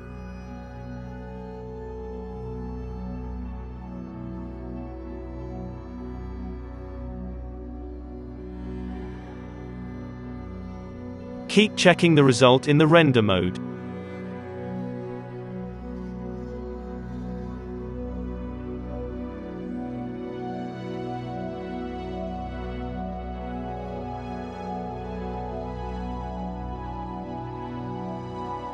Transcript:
Keep checking the result in the render mode.